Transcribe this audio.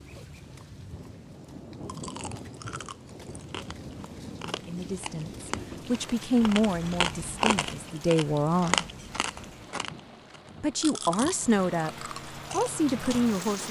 In the distance, which became more and more distinct as the day wore on. But you are snowed up. I'll see to putting your horse